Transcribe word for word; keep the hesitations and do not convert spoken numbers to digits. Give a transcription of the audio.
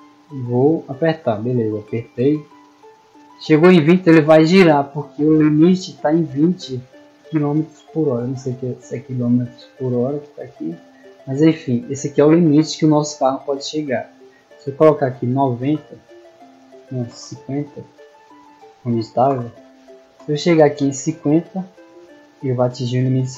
Vou apertar, beleza, apertei. Chegou em vinte, ele vai girar, porque o limite está em vinte quilômetros por hora. Não sei se é quilômetros por hora que está aqui. Mas enfim, esse aqui é o limite que o nosso carro pode chegar. Se eu colocar aqui noventa, não, cinquenta, onde estava. Se eu chegar aqui em cinquenta, ele vai atingir o limite